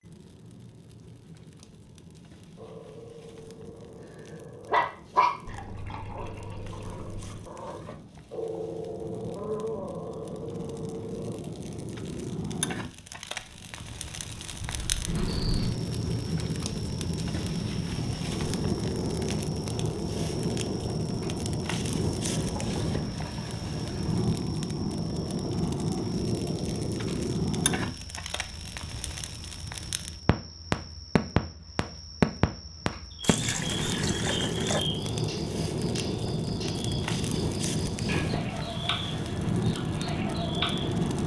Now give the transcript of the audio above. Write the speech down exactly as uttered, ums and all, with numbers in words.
(no speech)